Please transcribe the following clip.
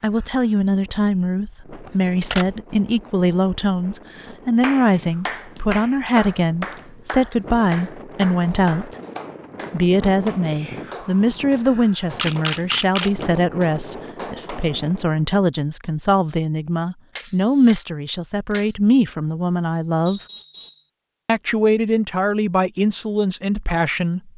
"I will tell you another time, Ruth," Mary said in equally low tones, and then rising, put on her hat again, said goodbye, and went out. Be it as it may, the mystery of the Winchester murder shall be set at rest. If patience or intelligence can solve the enigma, no mystery shall separate me from the woman I love. Actuated entirely by insolence and passion,